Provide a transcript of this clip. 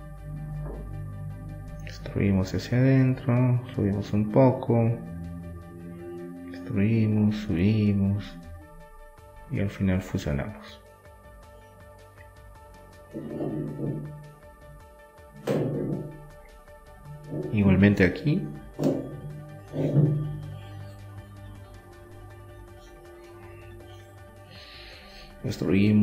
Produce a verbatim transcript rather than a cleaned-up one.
Destruimos hacia adentro, subimos un poco, destruimos, subimos y al final fusionamos. Igualmente aquí. Destruimos.